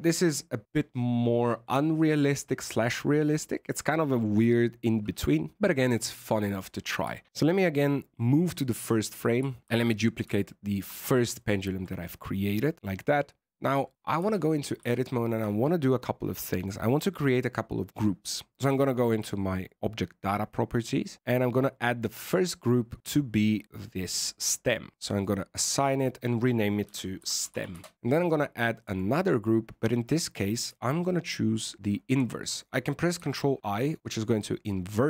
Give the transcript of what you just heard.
This is a bit more unrealistic / realistic. It's kind of a weird in between, but again, it's fun enough to try. So let me again move to the first frame and let me duplicate the first pendulum that I've created like that. Now I want to go into edit mode and I want to do a couple of things. I want to create a couple of groups. So I'm going to go into my object data properties and I'm going to add the first group to be this stem. So I'm going to assign it and rename it to stem. And then I'm going to add another group, but in this case, I'm going to choose the inverse. I can press Ctrl I, which is going to invert